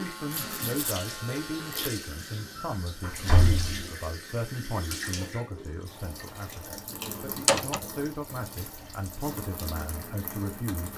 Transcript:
Systems no doubt may be mistaken in some of his conclusions about certain points in the geography of Central Africa, but he is not so dogmatic and positive a man as to refuse